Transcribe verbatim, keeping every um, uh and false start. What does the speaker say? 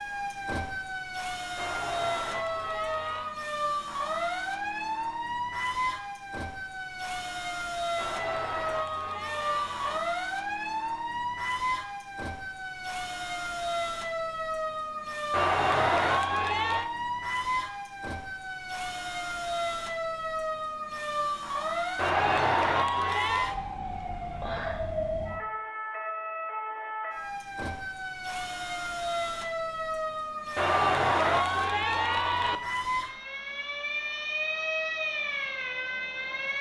(no speech)